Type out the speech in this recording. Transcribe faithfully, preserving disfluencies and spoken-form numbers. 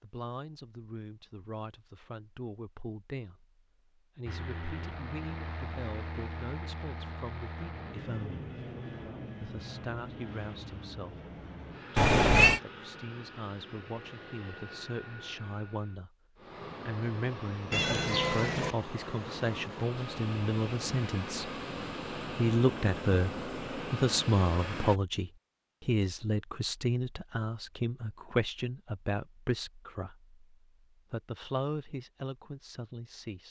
The blinds of the room to the right of the front door were pulled down, and his repeated ringing of the bell brought no response from within. If only. With a start he roused himself, to realize that Christina's eyes were watching him with a certain shy wonder, and remembering that he had broken off his conversation almost in the middle of a sentence, he looked at her with a smile of apology. His led Christina to ask him a question about Biskra, that the flow of his eloquence suddenly ceased.